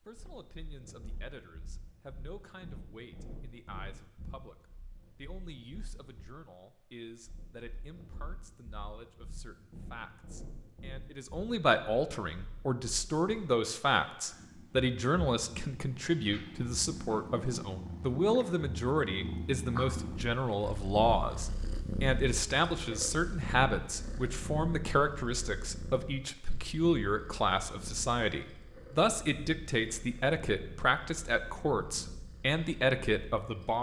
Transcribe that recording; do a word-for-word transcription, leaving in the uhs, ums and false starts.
Personal opinions of the editors have no kind of weight in the eyes of the public. The only use of a journal is that it imparts the knowledge of certain facts, and it is only by altering or distorting those facts that a journalist can contribute to the support of his own. The will of the majority is the most general of laws, and it establishes certain habits which form the characteristics of each peculiar class of society. Thus it dictates the etiquette practiced at courts and the etiquette of the bar.